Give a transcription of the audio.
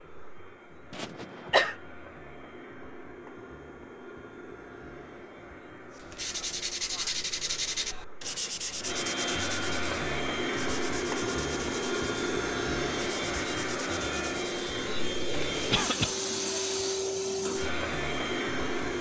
(no speech)